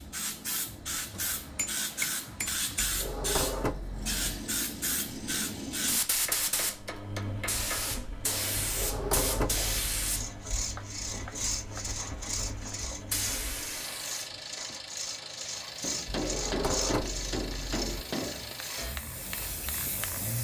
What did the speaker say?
(no speech)